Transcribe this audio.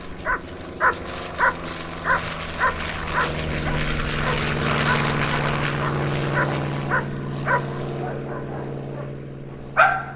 (no speech)